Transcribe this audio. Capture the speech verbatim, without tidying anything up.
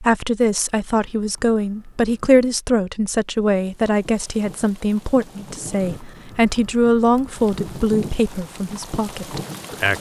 After this I thought he was going, but he cleared his throat in such a way that I guessed he had something important to say, and he drew a long folded blue paper from his pocket. Act